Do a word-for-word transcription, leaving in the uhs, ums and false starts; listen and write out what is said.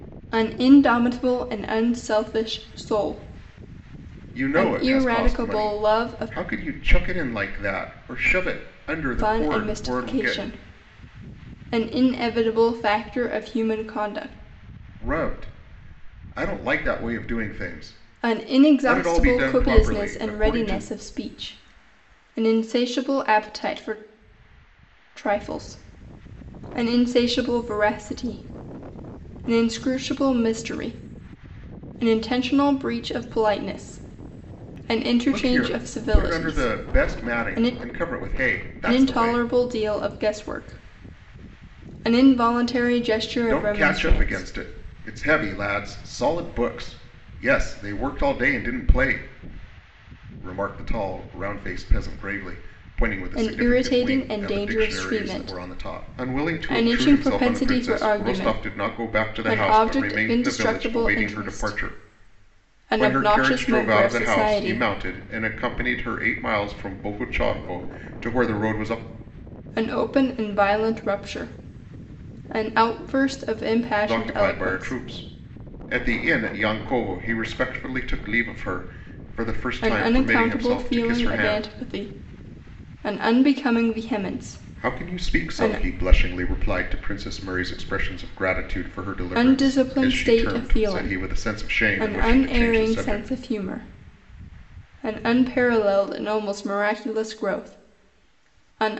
an indomitable and unselfish soul. You know it has irrevocable love of how could you chuck it in like that, or shove it under the fun cord and mystification, an inevitable factor of human conduct. Rubbed. I don't like that way of doing things. An inexhaustible copiousness and readiness to... of speech, an insatiable appetite for trifles, an insatiable veracity, an inscrutable mystery, an intentional breach of politeness, an interchange of civilities, put it under the best matting an, and cover it with hay. That's an intolerable deal of guesswork, an involuntary gesture Don't of remonstrance. Don't catch up against it. It's heavy, lads. Solid books. Yes, they worked all day and didn't play, remarked the tall, round-faced peasant gravely, pointing with a an irritating and dangerous treatment, that were on the top. Unwilling to an itching propensity for argument, Rostov did not go back to the an house, but remained in the village awaiting her departure. An when her carriage drove out of the society. house, he mounted and accompanied her eight miles from Boguchavko to where the road was up. An open and violent rupture. An outburst of impassioned occupied by our troops. At the inn at Yankovo, he respectfully took leave of her, for the first time An permitting himself to kiss her hand. Antipathy. An unbecoming vehemence. How can you speak so? An he blushingly replied to Princess Mary's expressions of gratitude for her deliverance. Undisciplined state turned, of feeling. Said he with a sense of shame. An unerring sense of humor. An unparalleled and almost miraculous growth. An